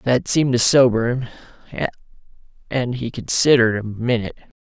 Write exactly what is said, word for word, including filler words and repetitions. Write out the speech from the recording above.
that seemed to sober him, and he considered a minute.